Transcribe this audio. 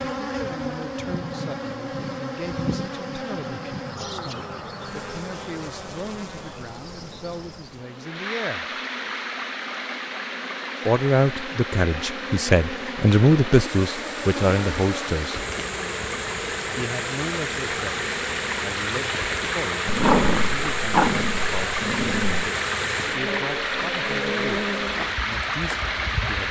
Then they turned suddenly and gave him such a terrible kick on the stomach that Pinocchio was thrown into the ground and fell with his legs in the air. "Order out the carriage," he said, "and remove the pistols which are in the holsters." He had no less regret as he looked forward every time he had to fall from the chariot. He had thought how very brave and at peace he had